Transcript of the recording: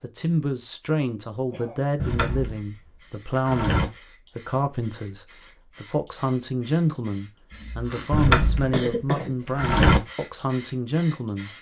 the timbers strain to hold the dead and the living, the ploughmen, the carpenters, the fox-hunting gentlemen, and the farmers smelling of mutton brandy, fox-hunting gentlemen,